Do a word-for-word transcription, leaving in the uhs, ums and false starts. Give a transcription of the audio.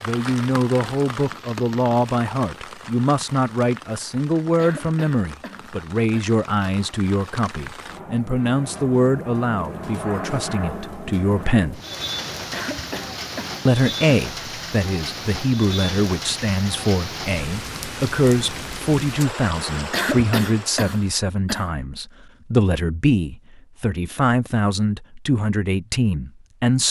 Though you know the whole book of the law by heart, you must not write a single word from memory, but raise your eyes to your copy and pronounce the word aloud before trusting it to your pen. Letter A, that is, the Hebrew letter which stands for A, occurs forty-two thousand three hundred seventy-seven times, the letter B, thirty-five thousand two hundred eighteen, and